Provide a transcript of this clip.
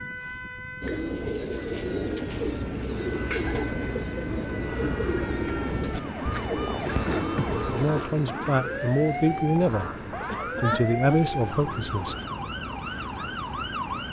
He now plunged back and more deeply than ever into the abyss of hopelessness.